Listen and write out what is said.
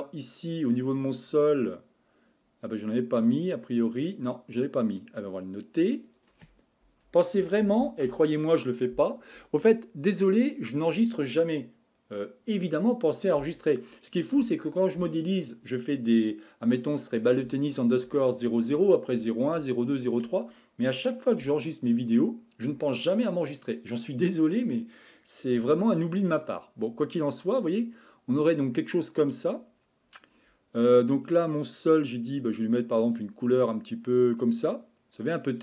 ici, au niveau de mon sol, ah ben, je n'en avais pas mis, a priori. Non, je n'avais pas mis. Alors, on va le noter. Pensez vraiment, et croyez-moi, je ne le fais pas. Au fait, désolé, je n'enregistre jamais. Évidemment, pensez à enregistrer. Ce qui est fou, c'est que quand je modélise, je fais des... Admettons, ce serait balle de tennis underscore 00, après 01, 02, 03. Mais à chaque fois que j'enregistre mes vidéos, je ne pense jamais à m'enregistrer. J'en suis désolé, mais c'est vraiment un oubli de ma part. Bon, quoi qu'il en soit, vous voyez, on aurait donc quelque chose comme ça. Donc là, mon sol, j'ai dit, bah, je vais lui mettre par exemple une couleur un petit peu comme ça. Vous savez, un peu